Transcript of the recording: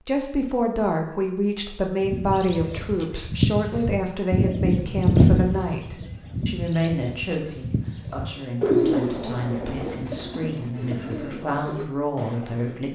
Just before dark we reached the main body of troops shortly after they had made camp for the night. She remained there choking, uttering from time to time a piercing scream amidst the profound roar of her affliction.